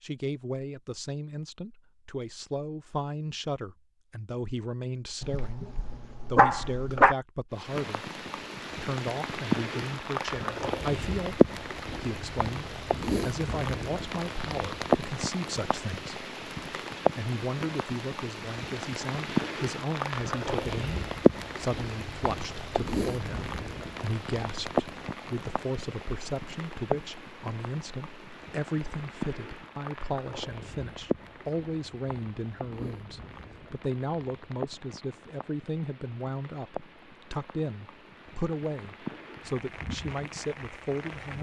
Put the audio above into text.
She gave way at the same instant to a slow, fine shudder, and though he remained staring, though he stared in fact but the harder, turned off and regained her chair. "I feel," he explained, "as if I had lost my power to conceive such things." And he wondered if he looked as blank as he sounded. His own, as he took it in, suddenly flushed to the forehead, and he gasped with the force of a perception to which, on the instant, everything fitted, high polish and finish, always reigned in her rooms, but they now looked most as if everything had been wound up, tucked in, put away, so that she might sit with folded hands